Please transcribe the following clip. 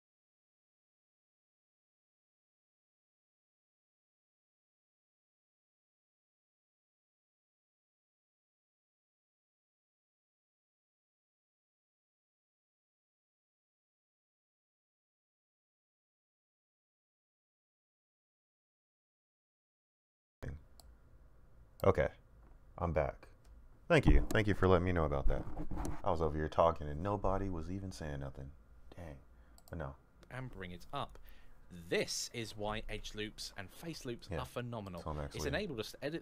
Okay, I'm back. Thank you. Thank you for letting me know about that. I was over here talking and nobody was even saying nothing. Dang. But no. And bring it up. This is why edge loops and face loops are phenomenal. It's enabled us to edit